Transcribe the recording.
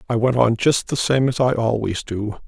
I went on just the same as I always do.